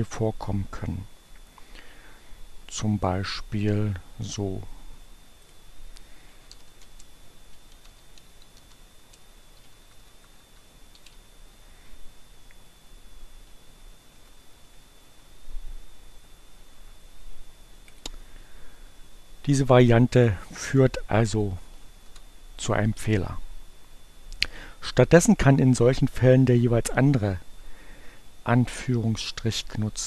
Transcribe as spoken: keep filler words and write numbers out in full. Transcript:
vorkommen können. Zum Beispiel so. Diese Variante führt also zu einem Fehler. Stattdessen kann in solchen Fällen der jeweils andere Anführungsstrich genutzt